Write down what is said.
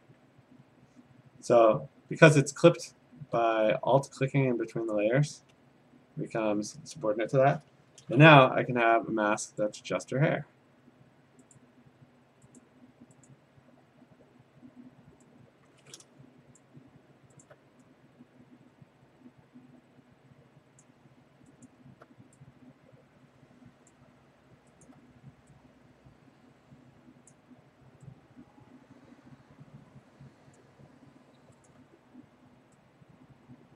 So because it's clipped by alt-clicking in between the layers, it becomes subordinate to that. And now I can have a mask that's just her hair.